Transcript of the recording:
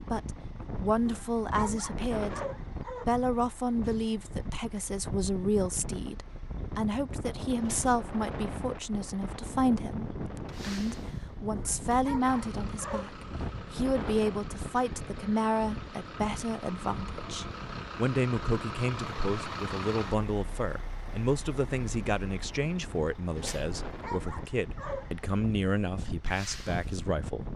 But, wonderful as it appeared, Bellerophon believed that Pegasus was a real steed, and hoped that he himself might be fortunate enough to find him, and, once fairly mounted on his back, he would be able to fight the Chimera at better advantage. One day Mukoki came to the post with a little bundle of fur, and most of the things he got in exchange for it, Mother says, were for the kid. Had come near enough, he passed back his rifle,